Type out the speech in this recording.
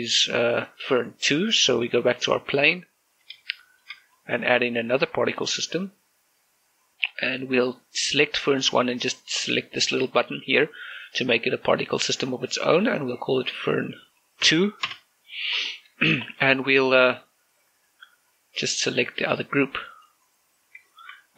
is Fern 2, so we go back to our plane and add in another particle system. And we'll select Ferns 1 and just select this little button here to make it a particle system of its own, and we'll call it Fern 2. And we'll just select the other group.